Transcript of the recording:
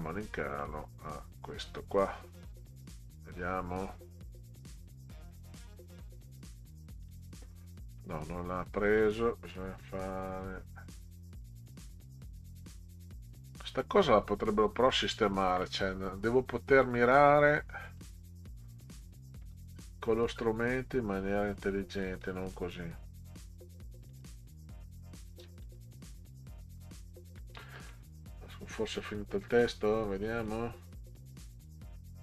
manicalo a questo qua. Vediamo. No, non l'ha preso, bisogna fare questa cosa, la potrebbero però sistemare, cioè devo poter mirare con lo strumento in maniera intelligente, non così. Forse ho finito il testo, vediamo.